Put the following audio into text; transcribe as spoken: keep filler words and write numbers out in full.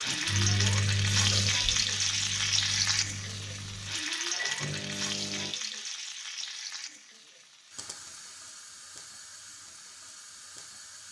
(no speech)